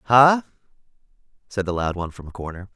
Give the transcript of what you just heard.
"Huh?" said the loud one from a corner.